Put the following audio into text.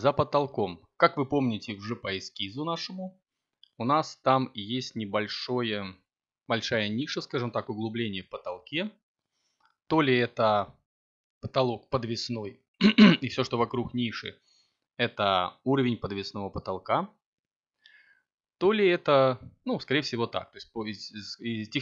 За потолком, как вы помните, уже по эскизу нашему, у нас там есть большая ниша, скажем так, углубление в потолке. То ли это потолок подвесной, и все, что вокруг ниши, это уровень подвесного потолка. То ли это, скорее всего так. То есть из